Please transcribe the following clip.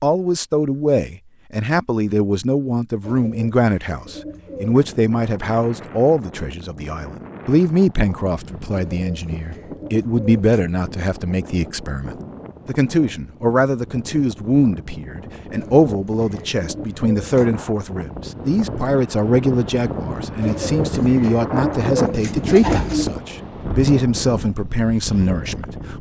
All was stowed away, and happily there was no want of room in Granite House, in which they might have housed all the treasures of the island. "Believe me, Pencroft," replied the engineer, "it would be better not to have to make the experiment." The contusion, or rather the contused wound appeared, an oval below the chest, between the 3rd and 4th ribs. "These pirates are regular jaguars, and it seems to me we ought not to hesitate to treat them as such." Busied himself in preparing some nourishment,